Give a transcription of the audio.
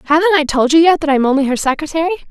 Haven't I told you yet that I'm only her secretary?